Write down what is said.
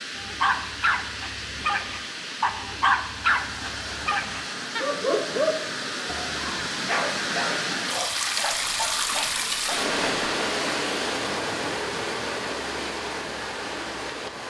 (no speech)